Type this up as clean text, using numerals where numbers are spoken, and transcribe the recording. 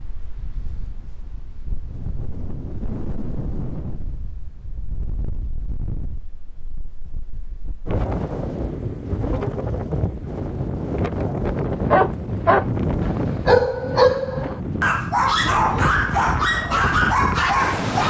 (no speech)